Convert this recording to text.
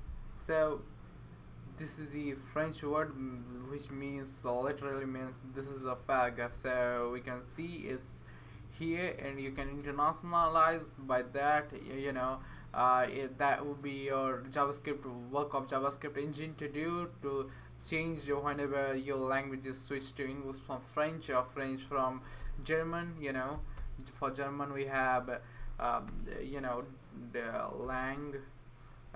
So this is the French word which literally means this is a fag. So we can see it's here, and you can internationalize by that, you know, that would be your JavaScript work of JavaScript engine to do to change whenever your language is switched to English from French or French from German. You know, for German we have you know, the lang